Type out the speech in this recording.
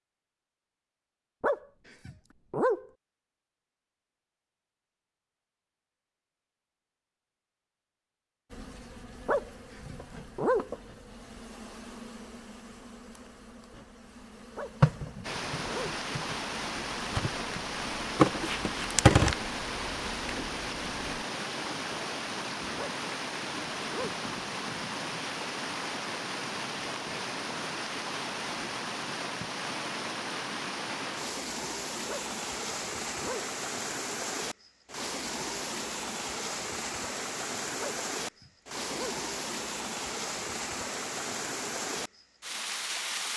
(no speech)